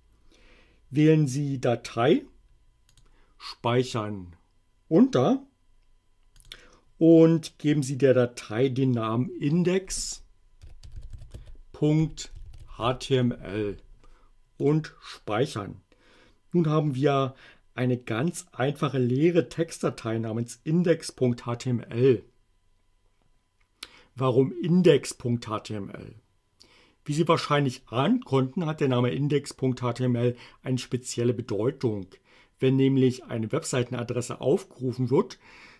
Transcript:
Wählen Sie Datei, Speichern unter und geben Sie der Datei den Namen index.html und speichern. Nun haben wir eine ganz einfache leere Textdatei namens index.html. Warum index.html? Wie Sie wahrscheinlich ahnen konnten, hat der Name index.html eine spezielle Bedeutung. Wenn nämlich eine Webseitenadresse aufgerufen wird,